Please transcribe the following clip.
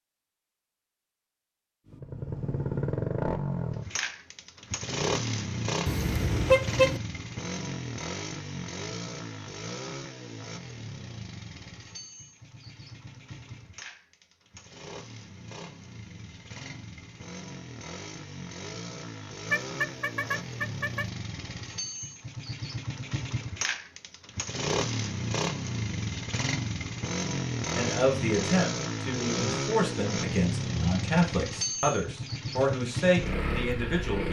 Of the attempt to enforce them against non-Catholics, others, for whose sake the individual